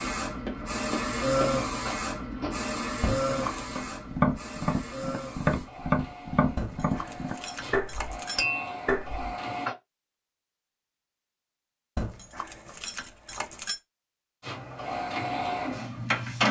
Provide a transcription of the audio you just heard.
(no speech)